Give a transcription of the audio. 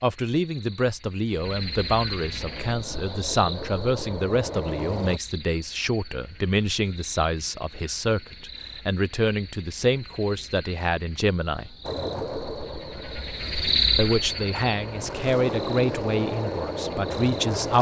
After leaving the breast of Leo and the boundaries of Cancer, the Sun traversing the rest of Leo makes the days shorter, diminishing the size of his circuit, and returning to the same course that he had in Gemini. By which they hang is carried a great way inwards, but reaches out